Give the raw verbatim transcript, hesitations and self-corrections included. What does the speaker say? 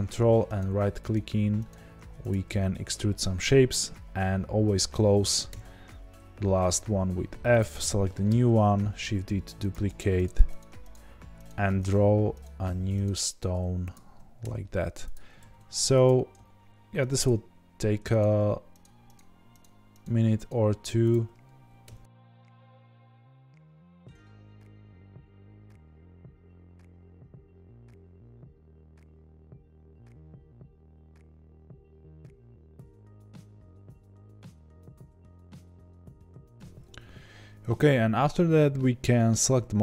Control and right clicking, we can extrude some shapes and always close the last one with F, select the new one, Shift D to duplicate, and draw a new stone like that. So yeah, this will take a minute or two. Okay, and after that we can select the